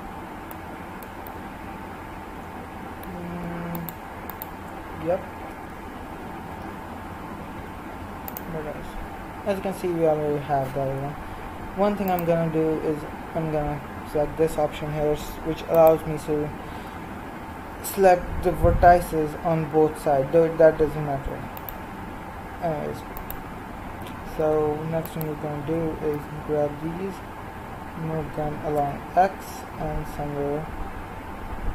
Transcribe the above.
Yep. There it is. As you can see, we already have that one. One thing I'm gonna do is I'm gonna select this option here, which allows me to select the vertices on both sides, though that doesn't matter. Anyways, so next thing we're gonna do is grab these, move them along X and somewhere